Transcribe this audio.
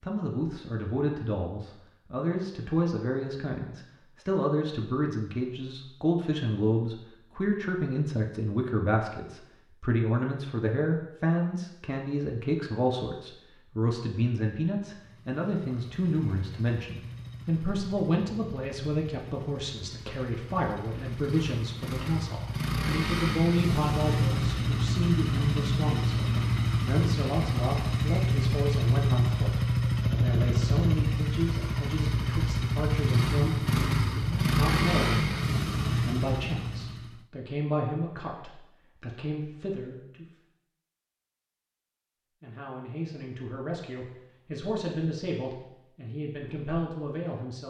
Some of the booths are devoted to dolls, others to toys of various kinds, still others to birds in cages, goldfish in globes, queer chirping insects in wicker baskets, pretty ornaments for the hair, fans, candies, and cakes of all sorts, roasted beans and peanuts, and other things too numerous to mention. And Percival went to the place where they kept the horses that carried firewood and provisions for the castle, and he took a bony piebald horse, which seemed to him the strongest of them. Then Sir Launcelot left his horse and went on foot, and there lay so many ditches and hedges betwixt the archers and him, not knowing, and by chance there came by him a cart that came thither to, and how in hastening to her rescue his horse had been disabled, and he had been compelled to avail himself